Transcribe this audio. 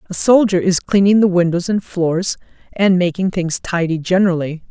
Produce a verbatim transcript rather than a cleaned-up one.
A soldier is cleaning the windows and floors and making things tidy generally.